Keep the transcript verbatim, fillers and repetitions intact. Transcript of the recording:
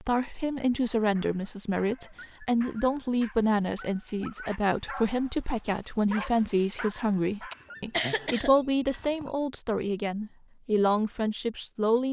Starve him into surrender, Missus Marriott, and don't leave bananas and seeds about for him to peck at when he fancies he's hungry. It will be the same old story again. A long friendship slowly